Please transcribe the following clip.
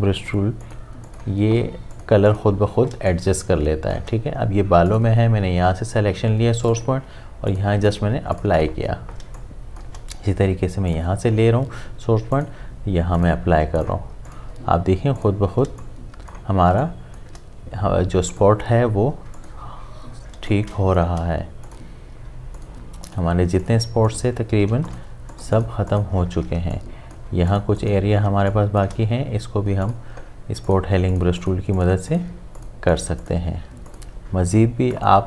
Brush tool ये colour ख़ुद ब खुद एडजस्ट कर लेता है। ठीक है, अब ये बालों में है, मैंने यहाँ से सिलेक्शन लिया सोर्स पॉइंट और यहाँ जस्ट मैंने अप्लाई किया। इसी तरीके से मैं यहाँ से ले रहा हूँ सोर्स पॉइंट, यहाँ मैं अप्लाई कर रहा हूँ। आप देखें ख़ुद ब खुद हमारा जो स्पॉट है वो ठीक हो रहा है। हमारे जितने स्पॉट्स थे तकरीबन सब ख़त्म हो चुके हैं। यहाँ कुछ एरिया हमारे पास बाकी हैं, इसको भी हम स्पॉट हेलिंग ब्रश टूल की मदद से कर सकते हैं। मज़ीद भी आप